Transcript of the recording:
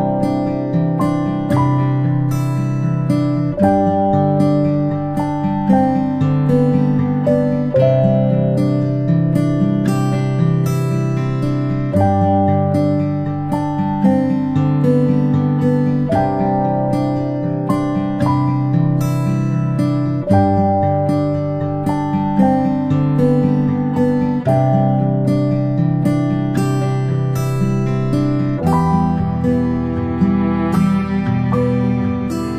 (no speech)